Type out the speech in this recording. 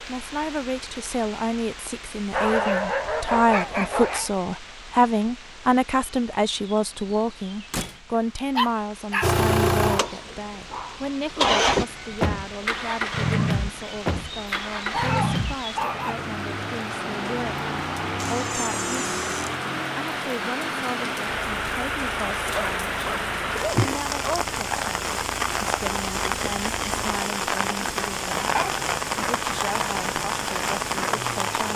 My Snover reached her cell only at 6 in the evening, tired and footsore, having, unaccustomed as she was to walking, gone 10 miles on the stony road that day. When Nekhludoff crossed the yard or looked out of the window and saw all this going on, he was surprised at the great number of things there were, all quite useless. I had to run and solve it and taking across the road, and now they all kept and spreading out his hands and smiling at them into the yard, as if to show how impossible it was to resist so